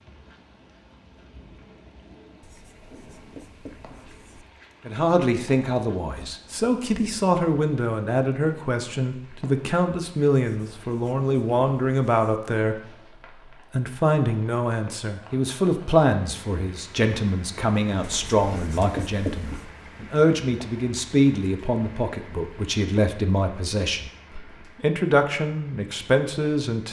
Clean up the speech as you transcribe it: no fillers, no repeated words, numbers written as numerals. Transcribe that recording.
Could hardly think otherwise, so Kitty sought her window and added her question to the countless millions forlornly wandering about up there, and finding no answer. He was full of plans for his gentleman's coming out strong and like a gentleman, and urged me to begin speedily upon the pocket-book which he had left in my possession. Introduction, expenses, and